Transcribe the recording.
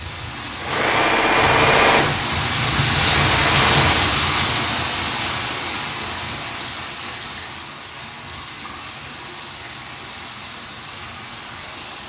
(no speech)